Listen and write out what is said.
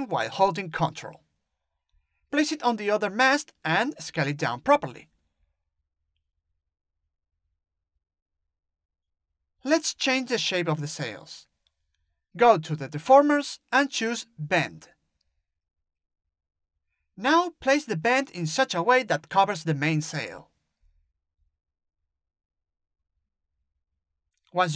while holding Ctrl. Place it on the other mast and scale it down properly. Let's change the shape of the sails. Go to the deformers and choose Bend. Now place the bend in such a way that covers the main sail.